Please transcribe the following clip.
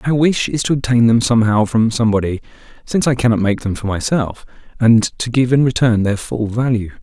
My wish is to obtain them somehow from somebody, since I cannot make them for myself, and to give in return their full value.